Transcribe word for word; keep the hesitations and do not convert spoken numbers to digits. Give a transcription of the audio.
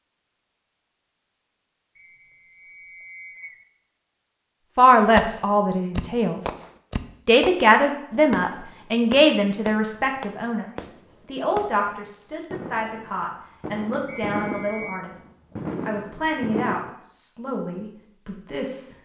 Far less all that it entails. David gathered them up and gave them to their respective owners. The old doctor stood beside the cot and looked down on the little artist. I was planning it out, slowly, but this